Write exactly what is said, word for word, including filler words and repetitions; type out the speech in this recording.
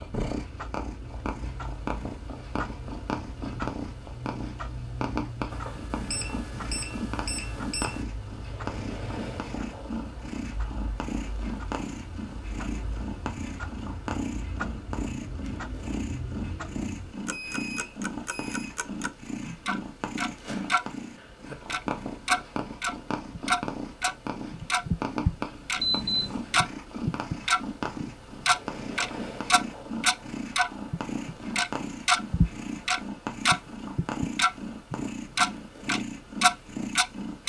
(no speech)